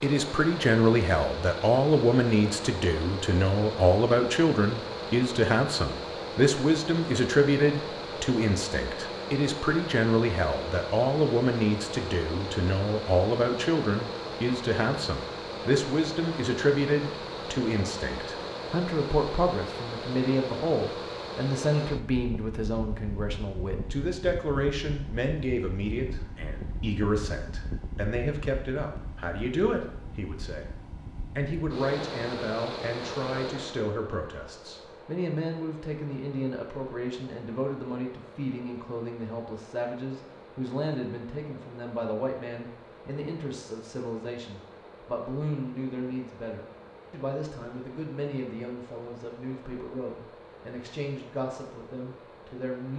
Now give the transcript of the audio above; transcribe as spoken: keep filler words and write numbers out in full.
It is pretty generally held that all a woman needs to do to know all about children is to have some. This wisdom is attributed to instinct. It is pretty generally held that all a woman needs to do to know all about children is to have some. This wisdom is attributed to instinct. Time to report progress from the Committee of the Whole, and the Senator beamed with his own congressional wit. To this declaration, men gave immediate and eager assent, and they have kept it up. "How do you do it?" he would say. And he would write Annabelle and try to still her protests. Many a man would have taken the Indian appropriation and devoted the money to feeding and clothing the helpless savages whose land had been taken from them by the white man in the interests of civilization. But Balloon knew their needs better. By this time, with a good many of the young fellows of Newspaper Row, and exchanged gossip with them to their